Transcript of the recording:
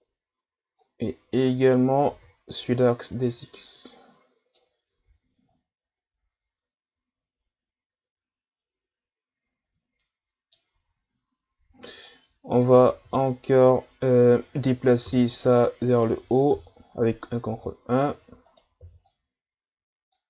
et également sur l'axe des X. On va encore déplacer ça vers le haut avec un CTRL 1.